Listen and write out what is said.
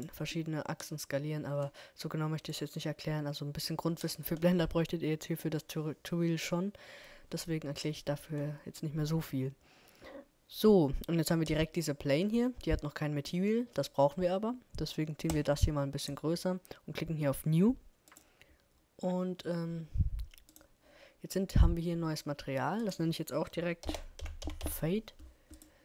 verschiedene Achsen skalieren, aber so genau möchte ich es jetzt nicht erklären. Also ein bisschen Grundwissen für Blender bräuchtet ihr jetzt hier für das Tutorial schon. Deswegen erkläre ich dafür jetzt nicht mehr so viel. So, und jetzt haben wir direkt diese Plane hier. Die hat noch kein Material, das brauchen wir aber. Deswegen ziehen wir das hier mal ein bisschen größer und klicken hier auf New. Und jetzt haben wir hier ein neues Material. Das nenne ich jetzt auch direkt Fade.